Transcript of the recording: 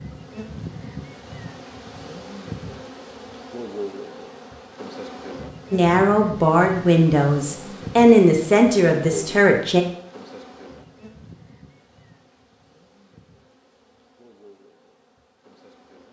Narrow barred windows, and in the center of this turret chamber,